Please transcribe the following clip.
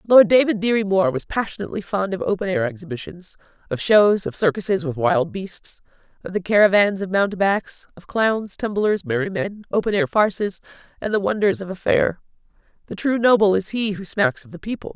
Lord David Dirry-Moir was passionately fond of open-air exhibitions, of shows, of circuses with wild beasts, of the caravans of mountebanks, of clowns, tumblers, merry men, open-air farces, and the wonders of a fair. The true noble is he who smacks of the people.